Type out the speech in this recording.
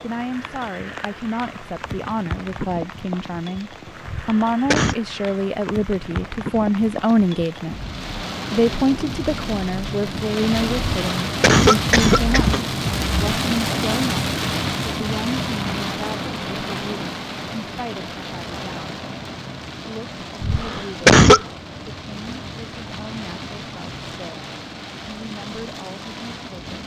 "Then I am sorry, I cannot accept the honor," replied King Charming. "A monarch is surely at liberty to form his own engagement." They pointed to the corner where Florina was sitting, and she came up, blushing so much that the young king was dazzled with her beauty, in spite of her shabby gown. She looked only a breeze. The king was his own natural self still, and remembered all his misfortunes.